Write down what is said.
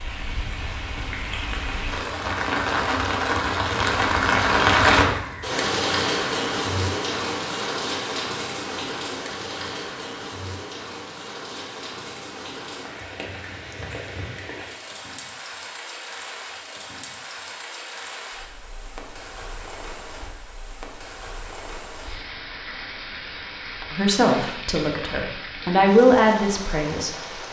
Herself to look at her, and I will add this praise.